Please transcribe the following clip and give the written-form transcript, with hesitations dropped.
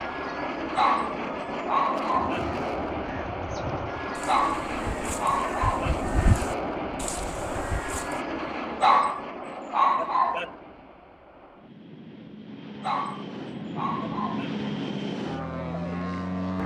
(no speech)